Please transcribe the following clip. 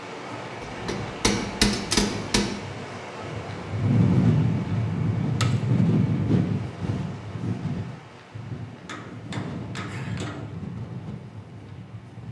(no speech)